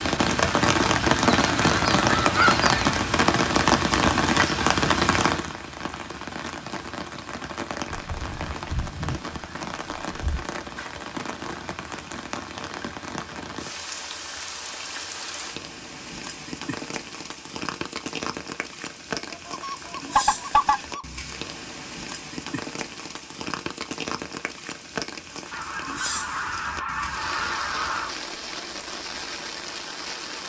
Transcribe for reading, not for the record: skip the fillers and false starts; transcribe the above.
(no speech)